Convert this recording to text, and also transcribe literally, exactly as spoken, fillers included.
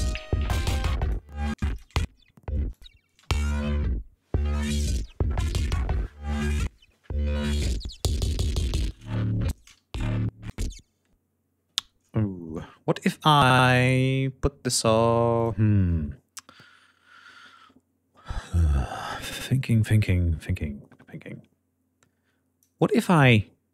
Ooh, what if I put this all... Hmm. Thinking, thinking, thinking, thinking. What if I